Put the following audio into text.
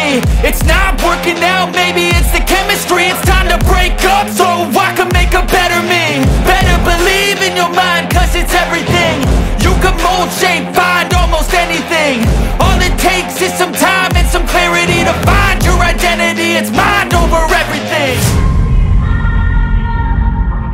It's not working out, maybe it's the chemistry. It's time to break up so I can make a better me. Better believe in your mind, cause it's everything. You can mold, shape, find almost anything. All it takes is some time and some clarity to find your identity. It's mind over everything.